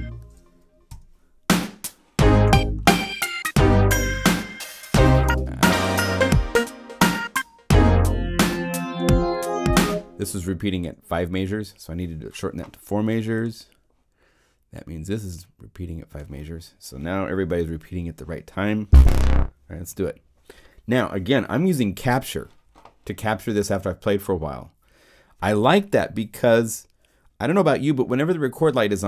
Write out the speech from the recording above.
This was repeating at 5 measures, so I needed to shorten that to 4 measures. That means this is repeating at 5 measures. So now everybody's repeating at the right time. All right, let's do it. Now, again, I'm using capture to capture this after I've played for a while. I like that because, I don't know about you, but whenever the record light is